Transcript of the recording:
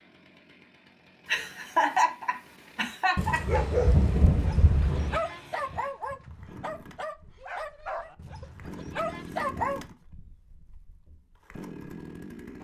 (no speech)